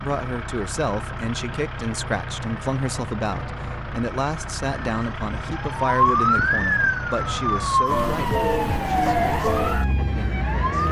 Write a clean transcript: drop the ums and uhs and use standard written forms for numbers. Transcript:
brought her to herself, and she kicked and scratched and flung herself about, and at last sat down upon a heap of firewood in the corner, but she was so frightened that she